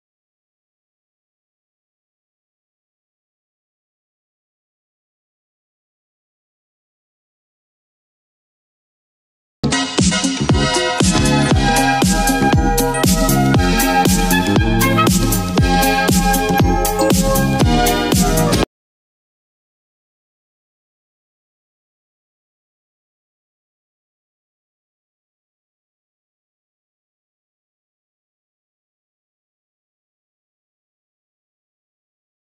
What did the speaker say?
(no speech)